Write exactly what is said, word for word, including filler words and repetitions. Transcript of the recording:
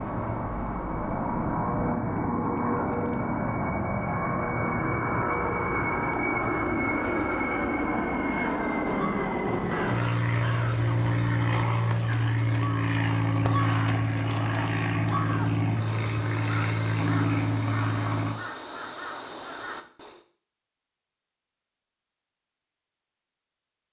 (no speech)